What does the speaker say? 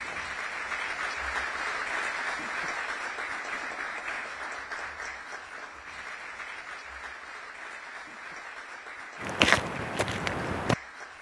(no speech)